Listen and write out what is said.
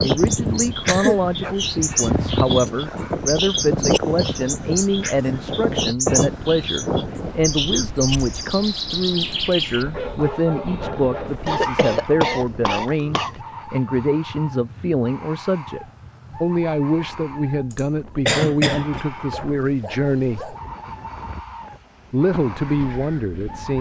A rigidly chronological sequence, however, rather fits a collection aiming at instruction than at pleasure, and the wisdom which comes through pleasure within each book. The pieces have therefore been arranged in gradations of feeling or subject. Only I wish that we had done it before we undertook this weary journey. Little to be wondered, it seems.